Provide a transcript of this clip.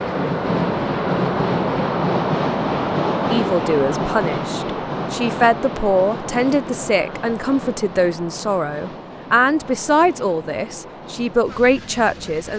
Evildoers punished. She fed the poor, tended the sick, and comforted those in sorrow. And besides all this, she built great churches and